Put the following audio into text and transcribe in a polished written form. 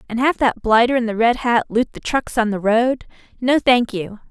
And have that blighter in the red hat loot the trucks on the road? No thank you.